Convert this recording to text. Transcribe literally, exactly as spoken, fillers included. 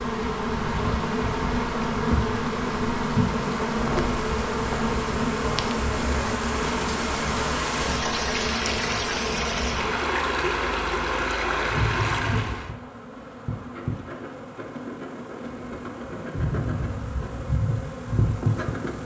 (no speech)